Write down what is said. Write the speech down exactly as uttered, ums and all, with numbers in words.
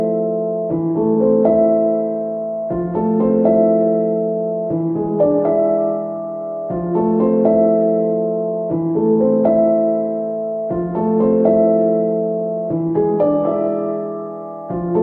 (no speech)